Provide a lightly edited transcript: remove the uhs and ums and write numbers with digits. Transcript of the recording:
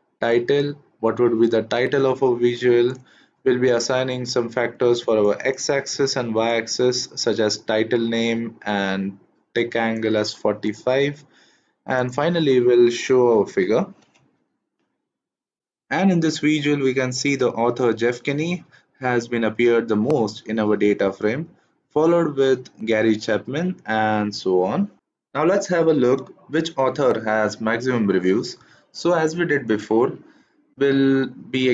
Title, what would be the title of a visual? We'll be assigning some factors for our x-axis and y-axis, such as title name and tick angle as 45. And finally, we'll show our figure. And in this visual, we can see the author Jeff Kinney has been appeared the most in our data frame, followed with Gary Chapman and so on. Now let's have a look which author has maximum reviews. So as we did before, we'll be